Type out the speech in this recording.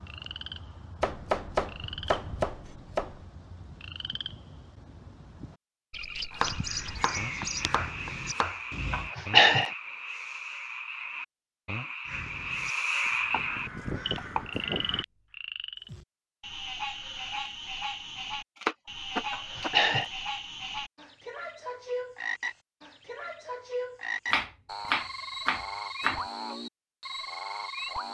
(no speech)